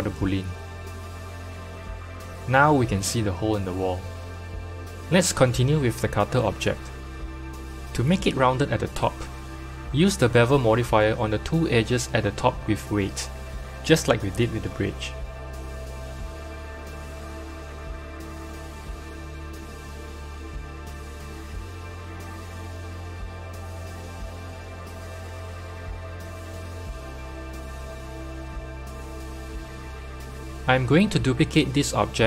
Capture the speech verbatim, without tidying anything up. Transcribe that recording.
the boolean. Now we can see the hole in the wall. Let's continue with the cutter object. To make it rounded at the top, use the bevel modifier on the two edges at the top with weight, just like we did with the bridge. I'm going to duplicate this object